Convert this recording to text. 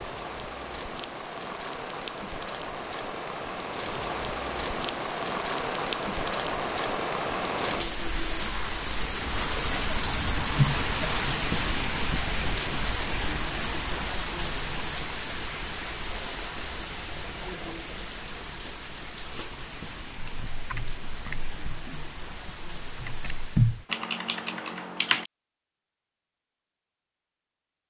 (no speech)